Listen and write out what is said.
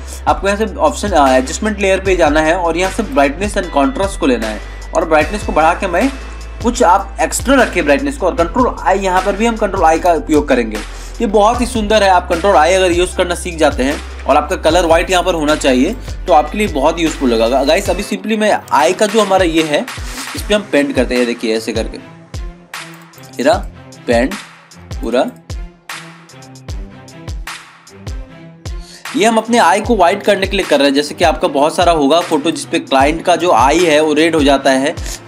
आपको यहाँ से ऑप्शन एडजस्टमेंट लेयर पे जाना है और यहाँ से ब्राइटनेस एंड कॉन्ट्रास्ट को लेना है और ब्राइटनेस को बढ़ा के मैं कुछ आप एक्स्ट्रा रखिए ब्राइटनेस को और कंट्रोल आई, यहाँ पर भी हम कंट्रोल आई का उपयोग करेंगे। ये बहुत ही सुंदर है। आप कंट्रोल आई अगर यूज़ करना सीख जाते हैं और आपका कलर वाइट यहाँ पर होना चाहिए तो आपके लिए बहुत यूजफुल होगा गाइस। अभी सिंपली मैं आई का जो हमारा ये है इस पर हम पेंट करते हैं। देखिए ऐसे करके मेरा पेंट पूरा, ये हम अपने आई को वाइट करने के लिए कर रहे हैं। जैसे कि आपका बहुत सारा होगा फोटो जिसपे क्लाइंट का जो आई है वो रेड हो जाता है,